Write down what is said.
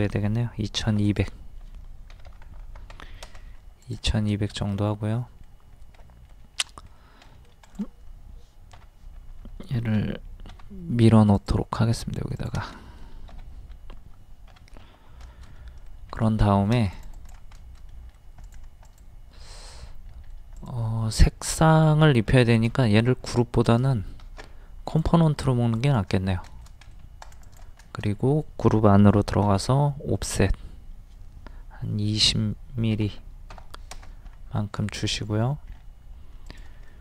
해야 되겠네요. 2200 정도 하고요. 얘를 밀어 놓도록 하겠습니다. 여기다가. 그런 다음에 색상을 입혀야 되니까 얘를 그룹보다는 컴포넌트로 먹는 게 낫겠네요. 그리고 그룹 안으로 들어가서 옵셋 한 20mm 만큼 주시고요.